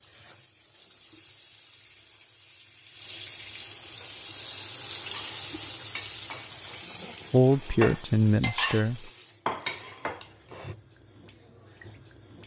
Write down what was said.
Old Puritan minister.